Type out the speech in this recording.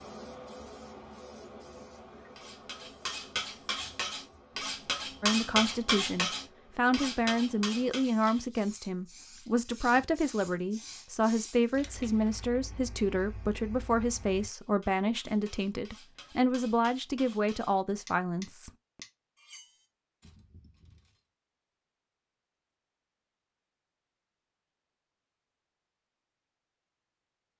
The Constitution, found his barons immediately in arms against him, was deprived of his liberty, saw his favorites, his ministers, his tutor, butchered before his face, or banished and detainted, and was obliged to give way to all this violence.